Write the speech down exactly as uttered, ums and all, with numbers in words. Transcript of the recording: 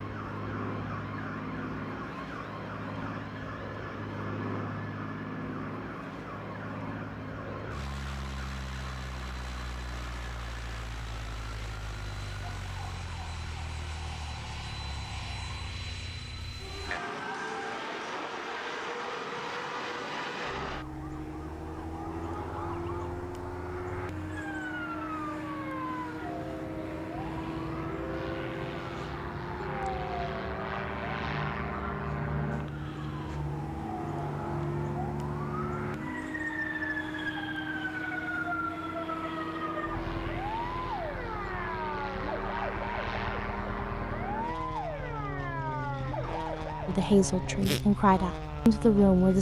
The hazel tree and cried out into the room where the